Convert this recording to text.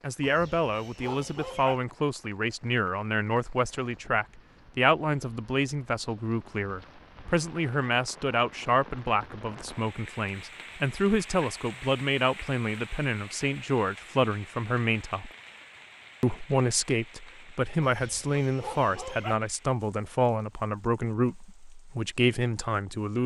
As the Arabella, with the Elizabeth following closely, raced nearer on their northwesterly track, the outlines of the blazing vessel grew clearer. Presently her mast stood out sharp and black above the smoke and flames, and through his telescope Blood made out plainly the pennon of St. George fluttering from her maintop. One escaped, but him I had slain in the forest had not I stumbled and fallen upon a broken root, which gave him time to elude